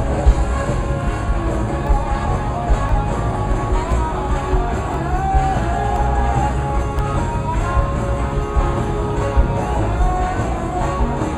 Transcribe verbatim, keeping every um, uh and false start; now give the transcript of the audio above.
(no speech)